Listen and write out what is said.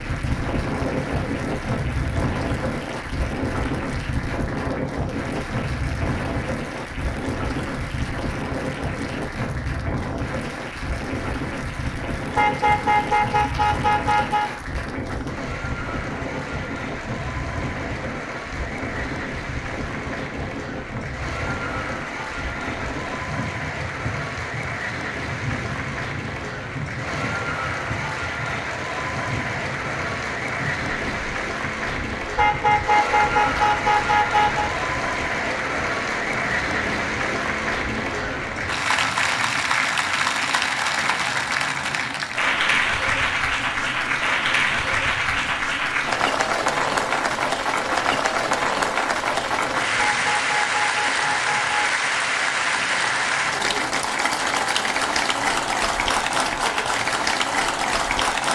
(no speech)